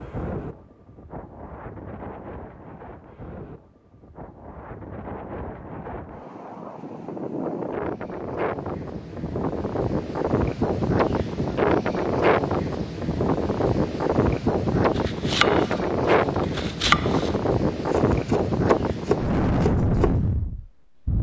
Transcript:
(no speech)